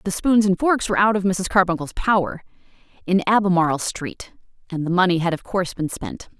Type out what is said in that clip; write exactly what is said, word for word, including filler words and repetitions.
The spoons and forks were out of Missus Carbuncle's power, in Albemarle Street, and the money had of course been spent.